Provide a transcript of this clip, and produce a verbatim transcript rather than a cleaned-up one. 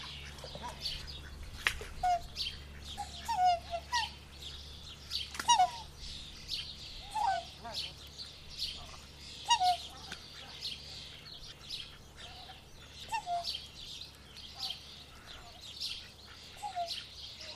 (no speech)